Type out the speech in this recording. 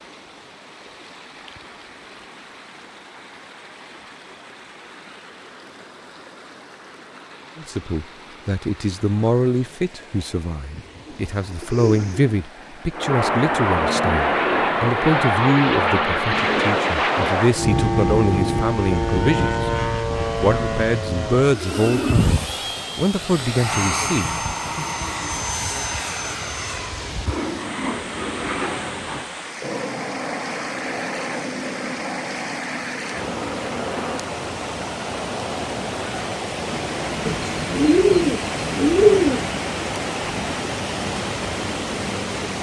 Principle that it is the morally fit who survive. It has the flowing, vivid, picturesque literary style, and the point of view of the prophetic teacher. And for this he took not only his family and provisions, but quadrupeds and birds of all kinds. When the flood began to recede,